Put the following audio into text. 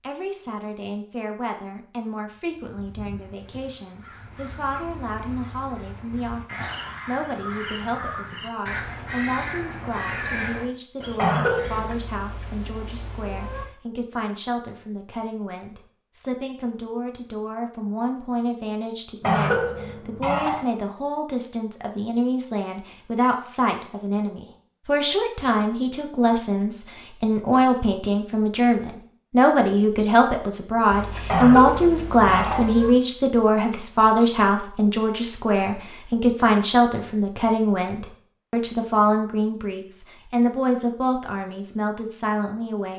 Every Saturday in fair weather, and more frequently during the vacations, his father allowed him a holiday from the office. Nobody who could help it was abroad, and Walter was glad when he reached the door of his father's house in George's Square and could find shelter from the cutting wind. Slipping from door to door, from one point of vantage to the next, the boys made the whole distance of the enemy's land without sight of an enemy. For a short time he took lessons in oil painting from a German. Nobody who could help it was abroad, and Walter was glad when he reached the door of his father's house in George's Square and could find shelter from the cutting wind. To the fallen green breeks, and the boys of both armies melted silently away